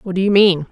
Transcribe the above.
What do you mean?